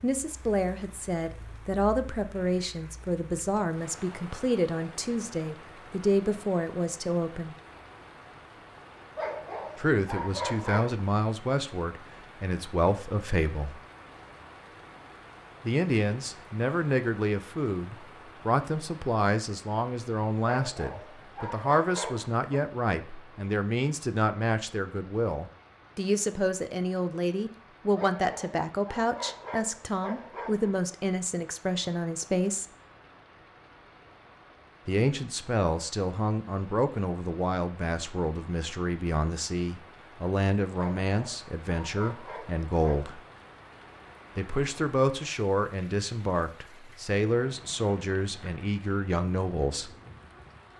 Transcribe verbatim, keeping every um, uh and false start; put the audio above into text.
Missus Blair had said that all the preparations for the bazaar must be completed on Tuesday, the day before it was to open. Truth, it was two thousand miles westward, and its wealth of fable. The Indians, never niggardly of food, brought them supplies as long as their own lasted, but the harvest was not yet ripe, and their means did not match their goodwill. "Do you suppose that any old lady will want that tobacco pouch?" asked Tom, with the most innocent expression on his face. The ancient spell still hung unbroken over the wild, vast world of mystery beyond the sea, a land of romance, adventure, and gold. They pushed their boats ashore and disembarked, sailors, soldiers, and eager young nobles.